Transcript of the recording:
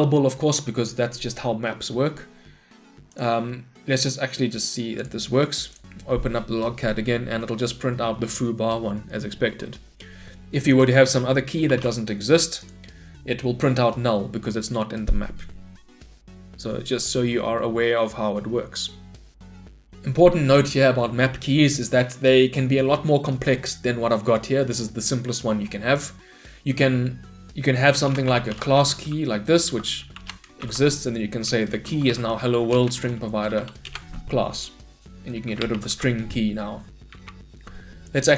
of course, because that's just how maps work. Let's just see that this works. Open up the logcat again, and it'll just print out the foobar one as expected. If you were to have some other key that doesn't exist, it will print out null because it's not in the map. So just so you are aware of how it works. Important note here about map keys is that they can be a lot more complex than what I've got here. This is the simplest one you can have. You can have something like a class key like this, which exists, and then you can say the key is now hello world string provider class, and you can get rid of the string key now. Let's